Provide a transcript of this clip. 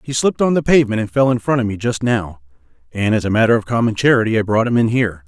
He slipped on the pavement and fell in front of me just now, and as a matter of common charity I brought him in here.